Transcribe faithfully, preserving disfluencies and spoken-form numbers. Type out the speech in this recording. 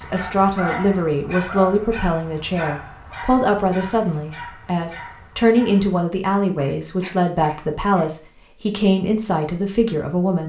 A Strato livery was slowly propelling their chair, pulled up rather suddenly, as, turning into one of the alleyways which led back to the palace, he came in sight of the figure of a woman.